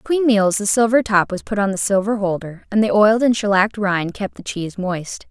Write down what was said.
Between meals, the silver top was put on the silver holder, and the oiled and shellacked rind kept the cheese moist.